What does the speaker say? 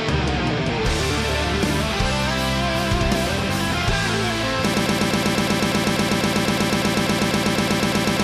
(no speech)